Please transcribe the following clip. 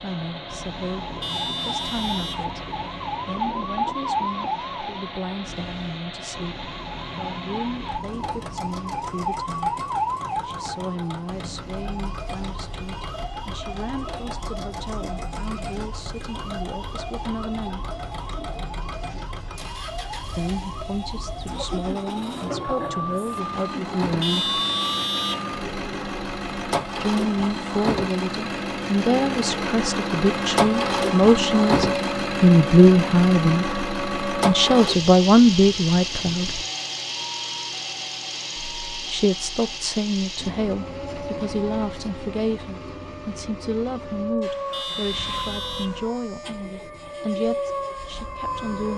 "Oh no," said Lou. "Just time enough yet." Then he went to his room, pulled the blinds down and went to sleep, while Wilma played with Timmy through the tunnel. She saw him ride swaying down the street, and she ran across to the hotel and found Will sitting in the office with another man. Then he pointed to the smaller one and spoke to her without looking around. Will moved forward a little, and there was the crest of the big tree, motionless in the blue high wind, and sheltered by one big white cloud. She had stopped saying it to Hale, because he laughed and forgave her, and seemed to love her mood, whether she cried from joy or anger, and yet she kept on doing